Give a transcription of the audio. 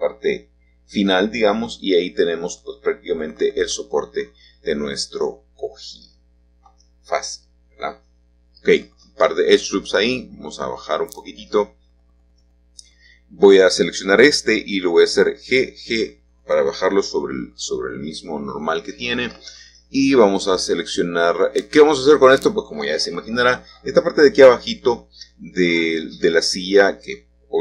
parte final, digamos, y ahí tenemos pues prácticamente el soporte de nuestro cojín. Fácil, ¿verdad? Ok, un par de edge loops ahí, vamos a bajar un poquitito. Voy a seleccionar este y lo voy a hacer GG para bajarlo sobre el mismo normal que tiene. Y vamos a seleccionar, ¿qué vamos a hacer con esto? Pues como ya se imaginará, esta parte de aquí abajito de la silla, que